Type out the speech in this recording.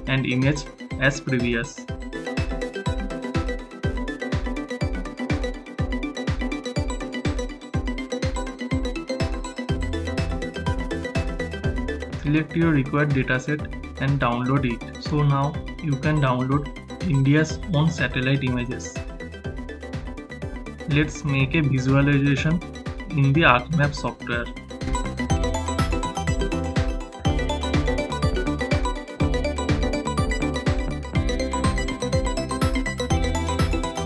and image as previous. Select your required dataset and download it. So now you can download India's own satellite images. Let's make a visualization in the ArcMap software.